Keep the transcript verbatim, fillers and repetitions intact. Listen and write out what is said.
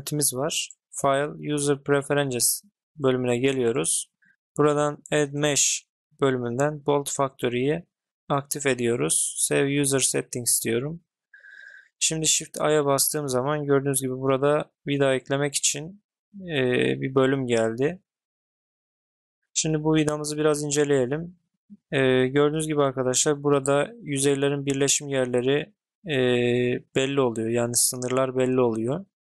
var. File User Preferences bölümüne geliyoruz. Buradan Add Mesh bölümünden Bolt Factory'yi aktif ediyoruz. Save User Settings diyorum. Şimdi Shift I'ya bastığım zaman gördüğünüz gibi burada vida eklemek için e, bir bölüm geldi. Şimdi bu vidamızı biraz inceleyelim. E, gördüğünüz gibi arkadaşlar burada yüzeylerin birleşim yerleri e, belli oluyor. Yani sınırlar belli oluyor.